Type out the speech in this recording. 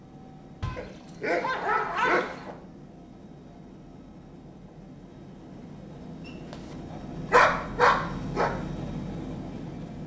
(no speech)